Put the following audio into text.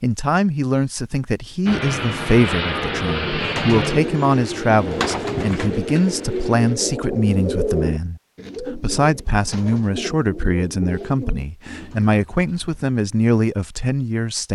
In time, he learns to think that he is the favorite of the dream, who will take him on his travels, and he begins to plan secret meetings with the man. Besides passing numerous shorter periods in their company, and my acquaintance with them is nearly of 10 years' standing.